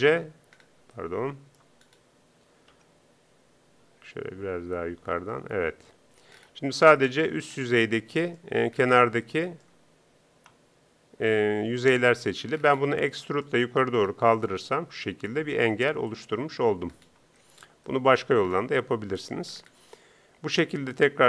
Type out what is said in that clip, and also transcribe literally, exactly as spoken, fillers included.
C, pardon. Şöyle biraz daha yukarıdan. Evet. Şimdi sadece üst yüzeydeki, e, kenardaki e, yüzeyler seçili. Ben bunu extrude ile yukarı doğru kaldırırsam şu şekilde bir engel oluşturmuş oldum. Bunu başka yoldan da yapabilirsiniz. Bu şekilde tekrar